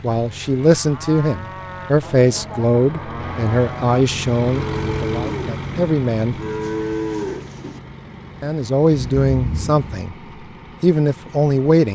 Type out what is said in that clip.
While she listened to him, her face glowed and her eyes shone with the light that every man is always doing something, even if only waiting.